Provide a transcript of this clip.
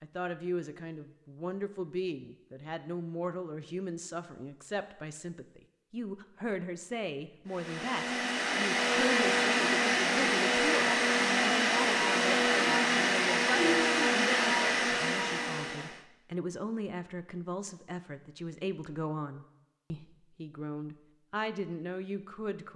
I thought of you as a kind of wonderful being that had no mortal or human suffering except by sympathy. You heard her say more than that. You heard her say that she faltered, and it was only after a convulsive effort that she was able to go on. He groaned. I didn't know you could